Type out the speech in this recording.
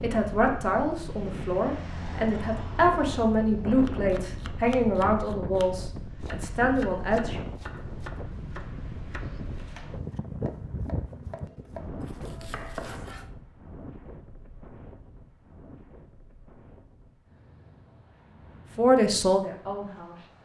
It had red tiles on the floor and it had ever so many blue plates hanging around on the walls and standing on edge. For they saw their own house.